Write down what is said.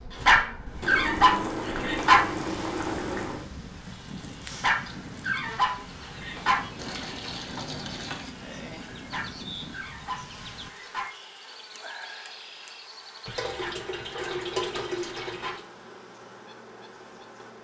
(no speech)